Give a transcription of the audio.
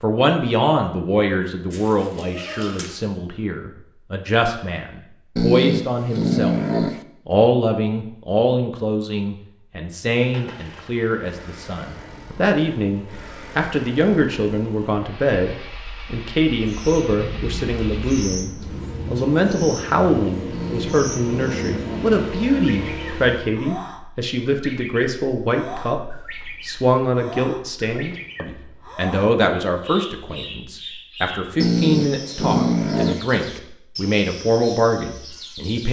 For one beyond the warriors of the world lies surely assembled here, a just man, poised on himself, all-loving, all-enclosing, and sane and clear as the sun. That evening, after the younger children were gone to bed, and Katy and Clover were sitting in the blue room, a lamentable howling was heard from the nursery. "What a beauty!" cried Katy, as she lifted the graceful white cup, swung on a gilt stand. And though that was our first acquaintance, after 15 minutes' talk and a drink, we made a formal bargain, and he paid